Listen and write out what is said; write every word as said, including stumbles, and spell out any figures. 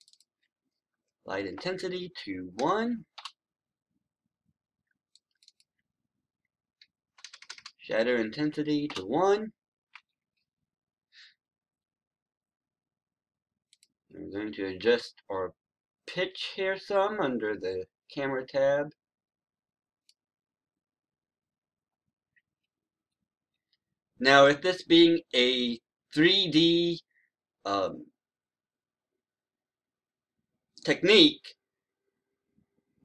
Light intensity to one. Shadow intensity to one. We're going to adjust our pitch here some under the camera tab. Now, with this being a three D um, technique,